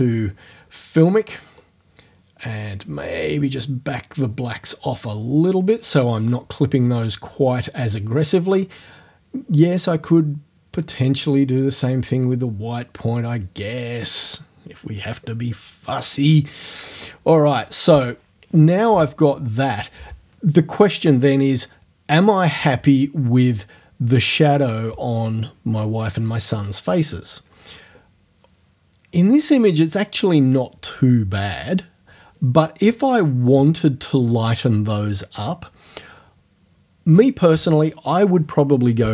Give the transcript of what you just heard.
to Filmic and maybe just back the blacks off a little bit so I'm not clipping those quite as aggressively. Yes, I could potentially do the same thing with the white point, I guess, if we have to be fussy. All right, so now I've got that. The question then is, am I happy with the shadow on my wife and my son's faces? In this image, it's actually not too bad, but if I wanted to lighten those up, me personally, I would probably go